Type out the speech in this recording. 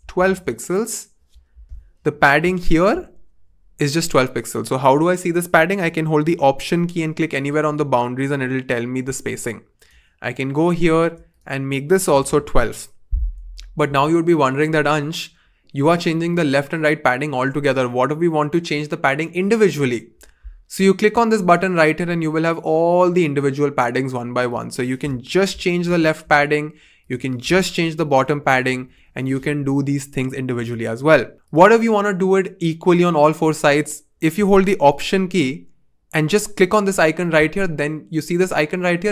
12 pixels. The padding here is just 12 pixels. So how do I see this padding? I can hold the Option key and click anywhere on the boundaries and it will tell me the spacing. I can go here and make this also 12. But now you would be wondering that, Ansh, you are changing the left and right padding altogether. What if we want to change the padding individually? So you click on this button right here and you will have all the individual paddings one by one. So you can just change the left padding, you can just change the bottom padding, and you can do these things individually as well. What if you want to do it equally on all 4 sides? If you hold the Option key and just click on this icon right here, then you see this icon right here.